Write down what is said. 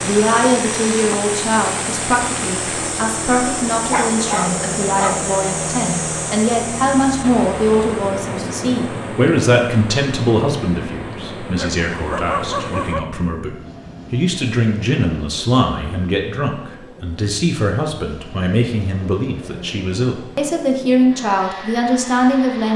The lyre of a 2-year-old child is practically as perfect an optical instrument as the lyre of a boy of 10, and yet how much more the older boy seems to see. Where is that contemptible husband of yours? Mrs. Eyrecourt asked, looking up from her book. He used to drink gin on the sly and get drunk, and deceive her husband by making him believe that she was ill. They said the hearing child, the understanding of language